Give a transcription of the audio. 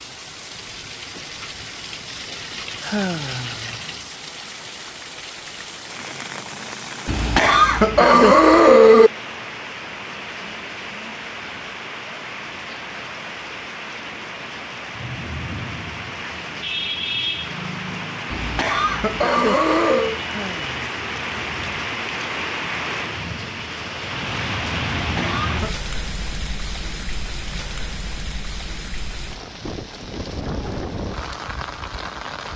(no speech)